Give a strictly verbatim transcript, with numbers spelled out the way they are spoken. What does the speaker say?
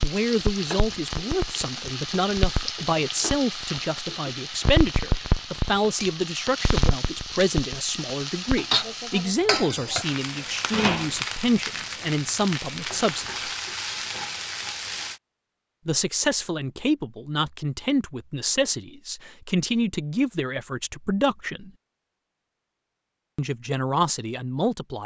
where the result is worth something, but not enough by itself to justify the expenditure. The fallacy of the destruction of wealth is present in a smaller degree. Examples are seen in the extreme use of pensions and in some public subsidies. The successful and capable, not content with necessities, continue to give their efforts to production. Of generosity and multiply